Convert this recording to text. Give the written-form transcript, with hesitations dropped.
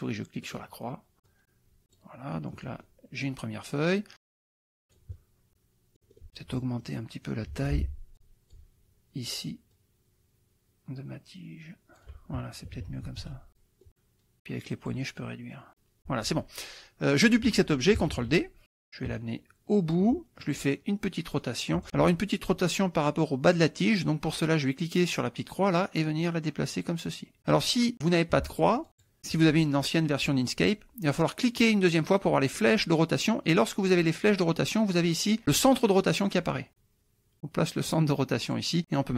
souris, je clique sur la croix. Voilà, donc là, j'ai une première feuille. Peut-être augmenter un petit peu la taille ici de ma tige. Voilà, c'est peut-être mieux comme ça. Puis avec les poignets, je peux réduire. Voilà, c'est bon. Je duplique cet objet, CTRL D. Je vais l'amener au bout. Je lui fais une petite rotation. Alors une petite rotation par rapport au bas de la tige. Donc pour cela, je vais cliquer sur la petite croix là et venir la déplacer comme ceci. Alors si vous n'avez pas de croix, si vous avez une ancienne version d'Inkscape, il va falloir cliquer une deuxième fois pour avoir les flèches de rotation. Et lorsque vous avez les flèches de rotation, vous avez ici le centre de rotation qui apparaît. On place le centre de rotation ici et on peut